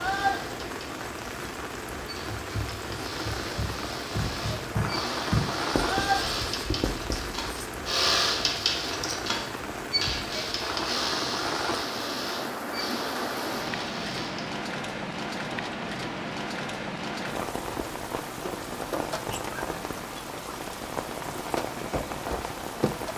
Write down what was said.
(no speech)